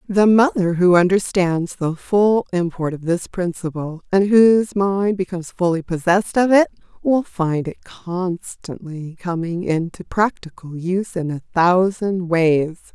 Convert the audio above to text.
The mother who understands the full import of this principle and whose mind becomes fully possessed of it will find it constantly coming into practical use in 1,000 ways.